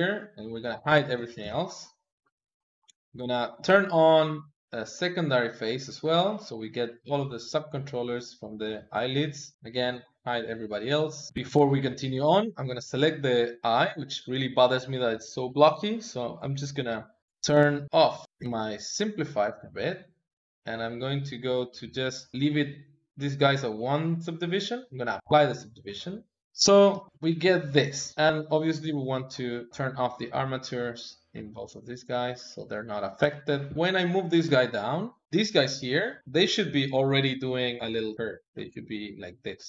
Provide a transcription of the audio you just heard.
here, and we're gonna hide everything else. I'm gonna turn on a secondary phase as well, so we get all of the subcontrollers from the eyelids. Again, hide everybody else. Before we continue on, I'm gonna select the eye, which really bothers me that it's so blocky. So I'm just gonna turn off my simplify for a bit, and I'm going to go to just leave it. These guys are one subdivision. I'm gonna apply the subdivision. So we get this, and obviously we want to turn off the armatures in both of these guys so they're not affected. When I move this guy down, these guys here, they should be already doing a little curve. They should be like this.